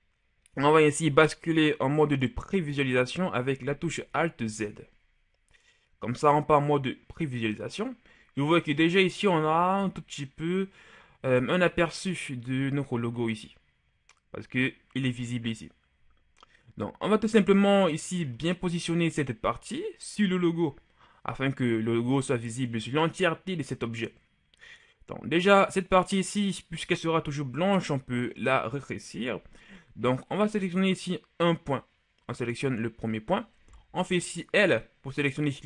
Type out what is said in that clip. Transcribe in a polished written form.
On va ainsi basculer en mode de prévisualisation avec la touche Alt Z. Comme ça, on part en mode prévisualisation. Vous voyez que déjà ici, on a un tout petit peu un aperçu de notre logo ici. Parce qu'il est visible ici. Donc, on va tout simplement ici bien positionner cette partie sur le logo. Afin que le logo soit visible sur l'entièreté de cet objet. Donc, déjà, cette partie ici, puisqu'elle sera toujours blanche, on peut la rétrécir. Donc, on va sélectionner ici un point. On sélectionne le premier point. On fait ici L pour sélectionner